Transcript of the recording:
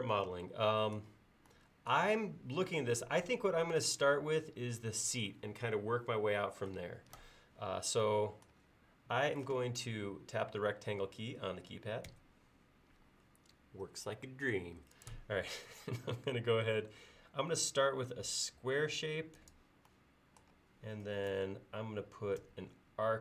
Modeling. I'm looking at this. I think what I'm going to start with is the seat and kind of work my way out from there. So I am going to tap the rectangle key on the keypad. Works like a dream. All right, I'm going to go ahead. I'm going to start with a square shape, and then I'm going to put an arc